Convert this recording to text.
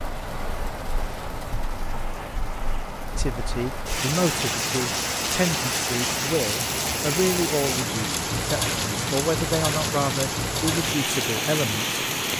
Activity, emotivity, tendency, will are really all reduced conceptions, or whether they are not rather irreducible elements